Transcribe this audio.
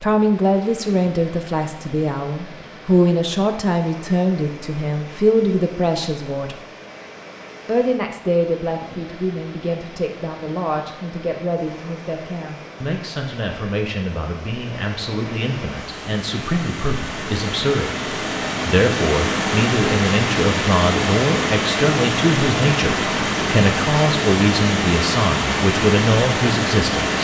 Charming gladly surrendered the flask to the owl, who in a short time returned it to him filled with the precious water. Early next day the Blackfeet women began to take down the lodge and to get ready to move their camp. To make such an affirmation about a being absolutely infinite and supremely perfect is absurd. Therefore, neither in the nature of God nor externally to his nature can a cause or reason be assigned which would annul his existence.